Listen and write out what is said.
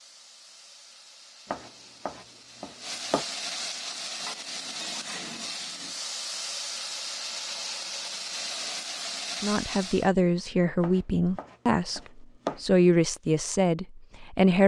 Not have the others hear her weeping. Ask. So Eurystheus said, and